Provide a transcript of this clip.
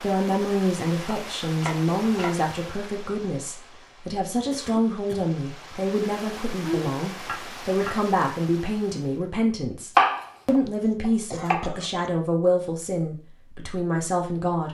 There are memories and affections and longings after perfect goodness that have such a strong hold on me, they would never quit me for long. They would come back and be pain to me, repentance. I couldn't live in peace if I put the shadow of a willful sin between myself and God.